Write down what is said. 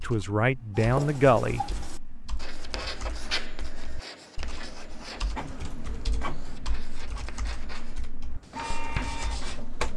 which was right down the gully.